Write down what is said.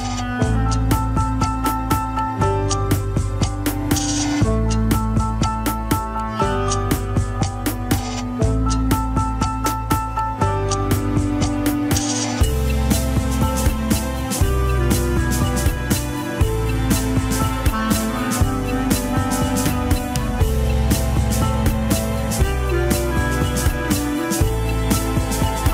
(no speech)